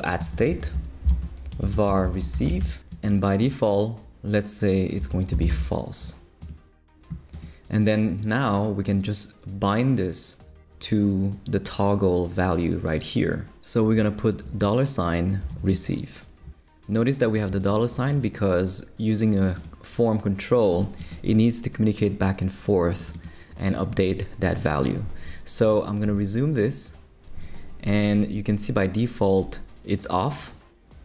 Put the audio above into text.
add state, var receive, and by default, let's say it's going to be false. And then now we can just bind this to the toggle value right here. So we're gonna put $receive. Notice that we have the $, because using a form control, it needs to communicate back and forth and update that value. So I'm gonna resume this, and you can see by default it's off.